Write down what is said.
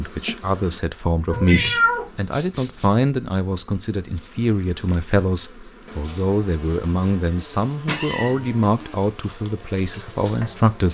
which others had formed of me, and I did not find that I was considered inferior to my fellows, although there were among them some who were already marked out to fill the places of our instructors.